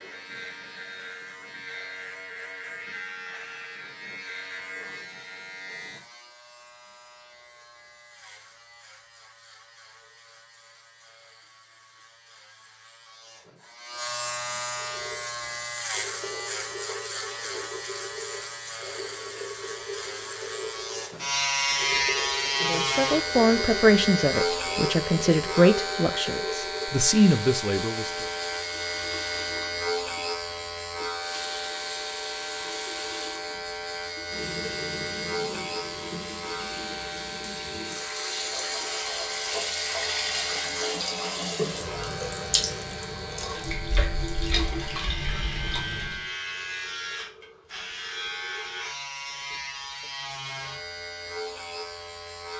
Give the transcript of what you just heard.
There are several foreign preparations of it, which are considered great luxuries. The scene of this labor was